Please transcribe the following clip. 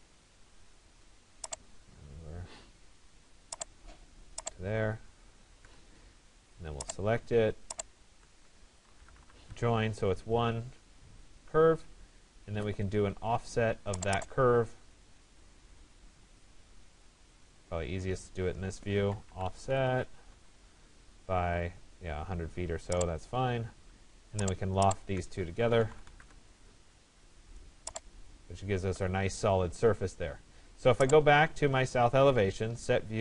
To there. And then we'll select it, join, so it's one curve, and then we can do an offset of that curve. Probably easiest to do it in this view. Offset by 100 feet or so, that's fine. And then we can loft these two together, which gives us our nice solid surface there. So if I go back to my south elevation, set view,